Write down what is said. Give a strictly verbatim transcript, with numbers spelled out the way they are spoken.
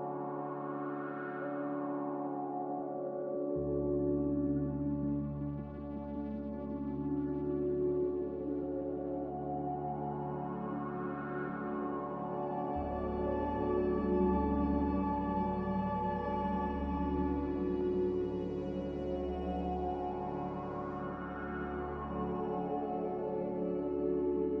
(no speech)